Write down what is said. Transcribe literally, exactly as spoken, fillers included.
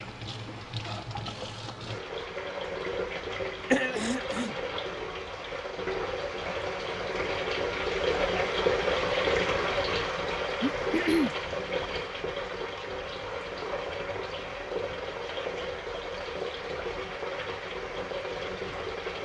(no speech)